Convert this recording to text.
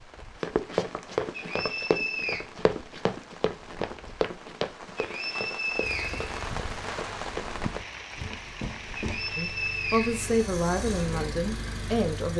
Of his safe arrival in London and of